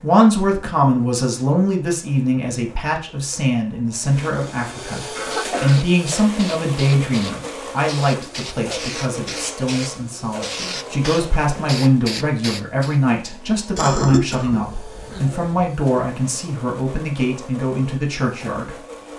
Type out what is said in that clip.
Wandsworth Common was as lonely this evening as a patch of sand in the center of Africa, and being something of a daydreamer, I liked the place because of its stillness and solitude. She goes past my window regular every night, just about when I'm shutting up, and from my door I can see her open the gate and go into the churchyard.